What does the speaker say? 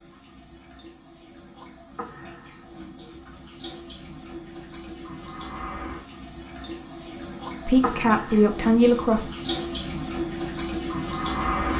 Pete's cat blew octangular crosses